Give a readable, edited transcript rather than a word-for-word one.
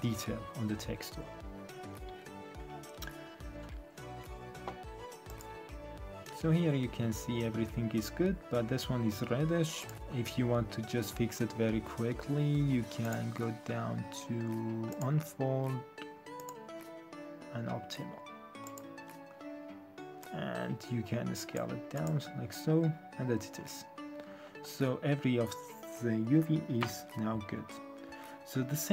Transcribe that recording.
detail on the texture. So here you can see everything is good, but this one is reddish. If you want to just fix it very quickly, you can go down to Unfold and Optimal. And you can scale it down like so, and that it is. So every of the UV is now good. So the